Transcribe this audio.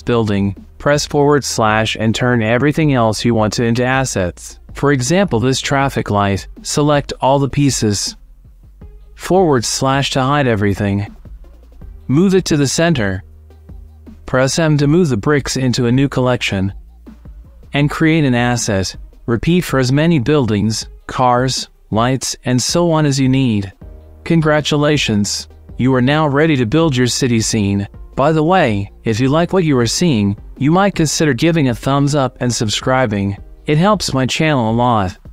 building, press / and turn everything else you want into assets. For example, this traffic light, select all the pieces. / to hide everything. Move it to the center. Press M to move the bricks into a new collection. And create an asset. Repeat for as many buildings, cars, lights, and so on as you need. Congratulations! You are now ready to build your city scene. By the way, if you like what you are seeing, you might consider giving a thumbs up and subscribing. It helps my channel a lot.